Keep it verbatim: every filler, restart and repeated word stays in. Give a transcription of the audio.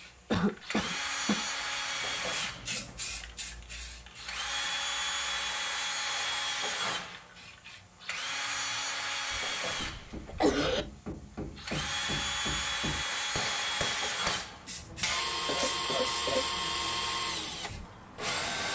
(no speech)